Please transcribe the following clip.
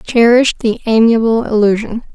cherished the amiable illusion.